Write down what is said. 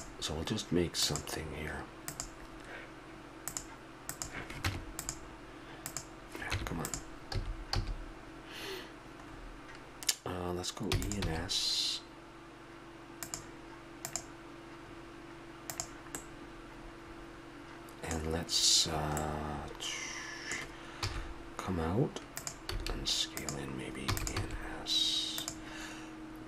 So we'll just make something here. Okay, come on. Let's go E and S. And let's come out and scale in maybe E and S.